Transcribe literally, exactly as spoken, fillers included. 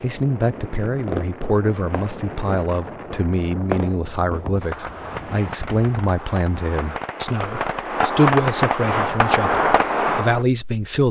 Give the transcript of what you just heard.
Hastening back to Perry, where he pored over a musty pile of, to me, meaningless hieroglyphics, I explained my plan to him. Snow stood well separated from each other, the valleys being filled